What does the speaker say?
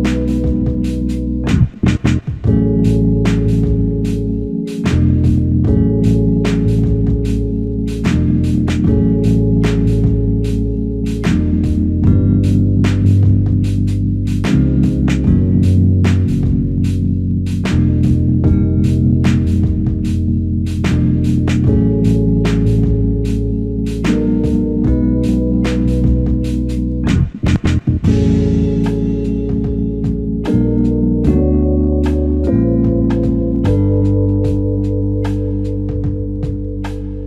(no speech)